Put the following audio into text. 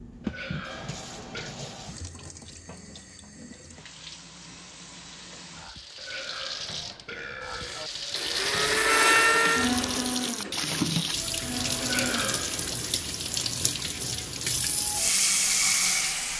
(no speech)